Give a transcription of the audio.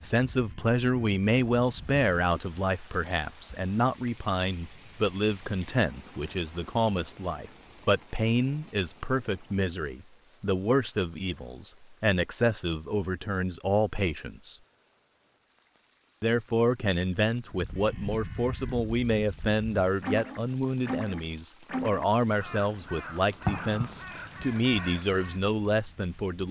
Sense of pleasure we may well spare out of life perhaps, and not repine, but live content, which is the calmest life. But pain is perfect misery, the worst of evils, and excessive overturns all patience. Therefore can invent with what more forcible we may offend our yet unwounded enemies, or arm ourselves with like defense, to me deserves no less than for